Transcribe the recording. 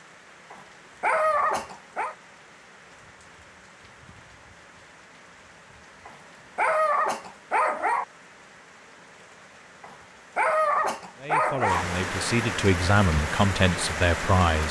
Following, they proceeded to examine the contents of their prize.